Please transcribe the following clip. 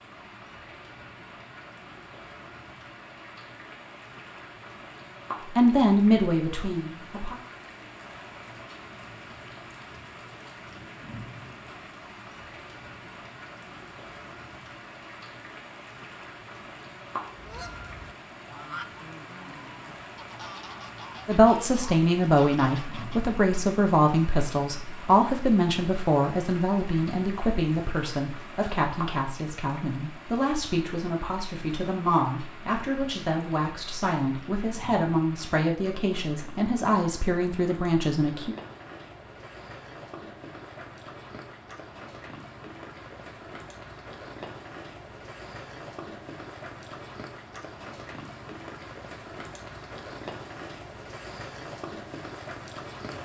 and then midway between, the belt sustaining a Bowie knife, with a brace of revolving pistols, all have been mentioned before as enveloping and equipping the person of Captain Cassius Calhoun. The last speech was an apostrophe to the "mon," after which Zev waxed silent, with his head among the spray of the acacias, and his eyes peering through the branches in acute